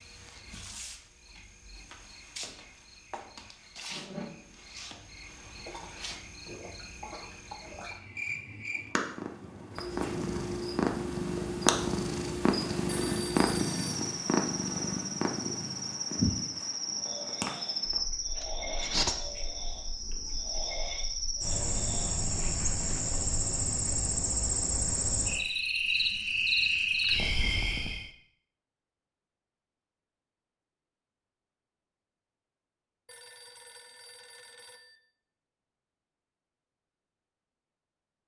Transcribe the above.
(no speech)